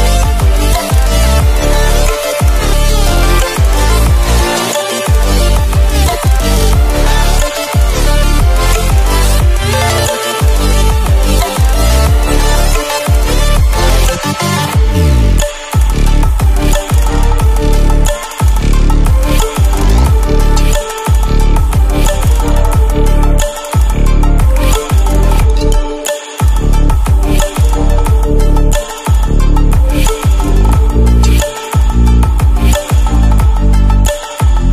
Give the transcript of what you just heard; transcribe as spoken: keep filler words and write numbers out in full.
(no speech)